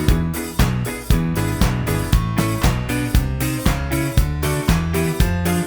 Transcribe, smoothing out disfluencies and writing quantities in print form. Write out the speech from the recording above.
(no speech)